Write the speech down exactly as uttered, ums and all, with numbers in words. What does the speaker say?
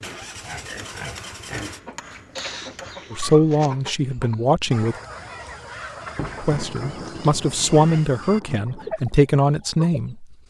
For so long she had been watching with question, must have swum into her ken and taken on its name.